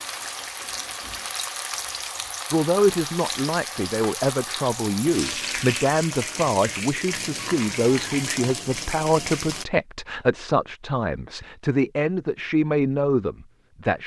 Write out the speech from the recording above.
Although it is not likely they will ever trouble you, Madame Defarge wishes to see those whom she has the power to protect at such times, to the end that she may know them, that